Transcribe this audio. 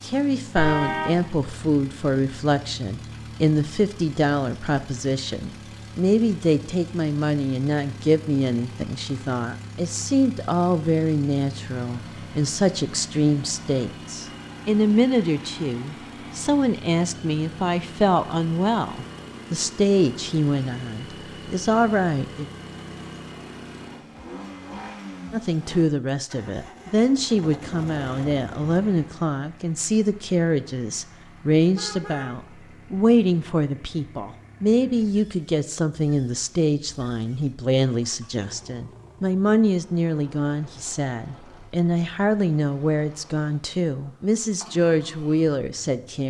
Terry found ample food for reflection in the $50 proposition. Maybe they'd take my money and not give me anything, she thought. It seemed all very natural in such extreme states. In a minute or two, someone asked me if I felt unwell. The stage, he went on, is all right. Nothing to the rest of it. Then she would come out at 11 o'clock and see the carriages ranged about, waiting for the people. Maybe you could get something in the stage line, he blandly suggested. My money is nearly gone, he said, and I hardly know where it's gone to. Mrs. George Wheeler, said Karen.